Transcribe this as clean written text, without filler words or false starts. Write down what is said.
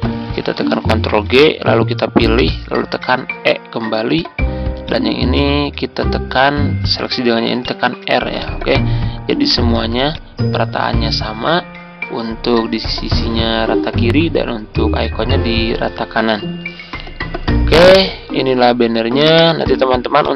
kita tekan Ctrl G, lalu kita pilih, lalu tekan E kembali, dan yang ini kita tekan seleksi dengan yang ini tekan R ya. Oke, jadi semuanya perataannya sama, untuk di sisinya rata kiri dan untuk ikonnya di rata kanan. Oke, inilah bannernya. Nanti teman-teman